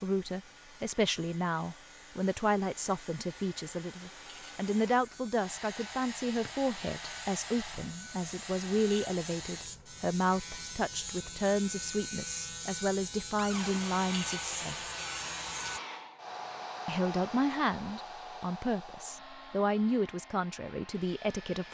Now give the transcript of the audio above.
Ruta, especially now, when the twilight softened her features a little, and in the doubtful dusk I could fancy her forehead as open as it was really elevated, her mouth touched with turns of sweetness as well as defined in lines of scent. I held out my hand on purpose, though I knew it was contrary to the etiquette of